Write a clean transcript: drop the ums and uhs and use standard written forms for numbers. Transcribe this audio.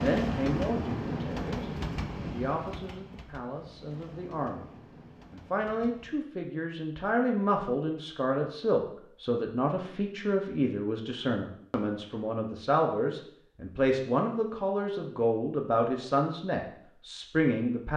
Then came more dignitaries, the officers of the palace and of the army, and finally 2 figures entirely muffled in scarlet silk, so that not a feature of either was discernible. From one of the salvers, and placed one of the collars of gold about his son's neck, springing the